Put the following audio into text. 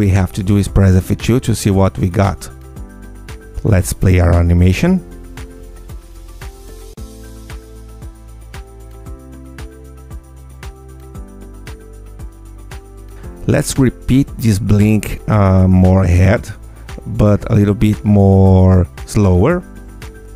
we have to do is press F2 to see what we got. Let's play our animation. Let's repeat this blink more ahead, but a little bit more slower.